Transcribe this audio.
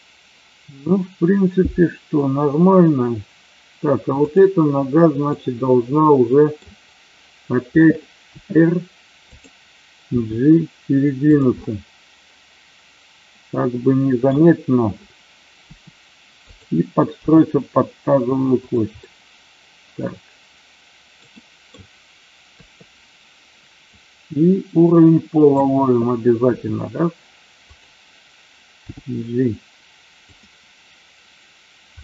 Ну, в принципе, что, нормально. Так, а вот эта нога, значит, должна уже опять R, G передвинуться. Как бы незаметно. И подстроиться под тазовую кость. Так. И уровень пола ловим обязательно. Раз. G.